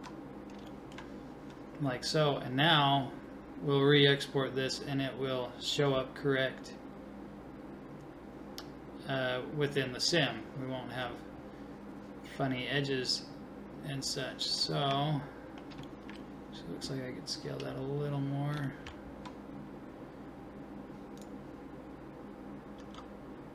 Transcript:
like so, and now we'll re-export this and it will show up correct within the sim. We won't have funny edges and such. So it looks like I could scale that a little more.